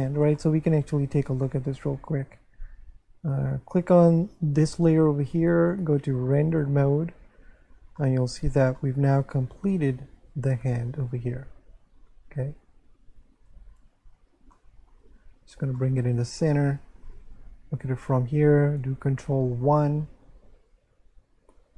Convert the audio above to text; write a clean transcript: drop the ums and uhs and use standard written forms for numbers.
right? So we can actually take a look at this real quick. Click on this layer over here, go to rendered mode, and you'll see that we've now completed the hand over here. Okay, just going to bring it in the center. Look at it from here, do Control 1,